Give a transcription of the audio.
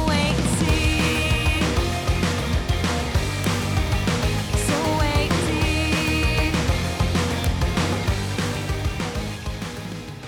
(no speech)